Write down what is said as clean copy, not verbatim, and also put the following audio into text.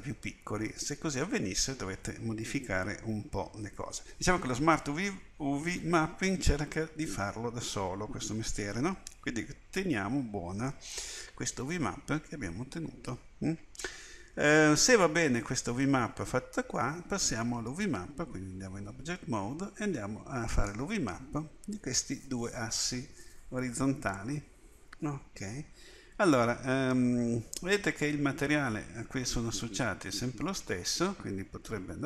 più piccoli. Se così avvenisse dovete modificare un po' le cose. Diciamo che lo Smart UV Mapping cerca di farlo da solo questo mestiere, no? Quindi teniamo buona questo VMap che abbiamo ottenuto. Se va bene questo VMap fatta qua, passiamo all'UVMap, quindi andiamo in Object Mode e andiamo a fare l'UVMap di questi due assi orizzontali. Ok, allora vedete che il materiale a cui sono associati è sempre lo stesso, quindi potrebbe